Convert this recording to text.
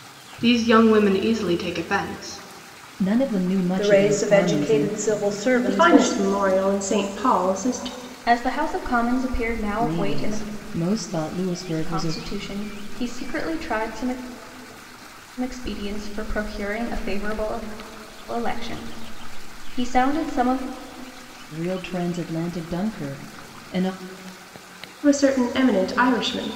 These young women easily take offense. None of them knew much. The race of educated civil servants. The finest memorial in St. Paul's is... As the House of Commons appeared now of weight in the most thought Louisbourg Constitution, he secretly tried some expedients for procuring a favorable election. He sounded some of real transatlantic Dunkirk, and a certain eminent Irishman.